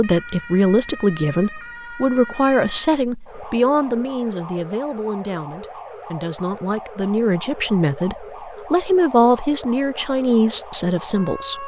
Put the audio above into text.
that, if realistically given, would require a setting beyond the means of the available endowment, and does not like the Near Egyptian method, let him evolve his Near Chinese set of symbols.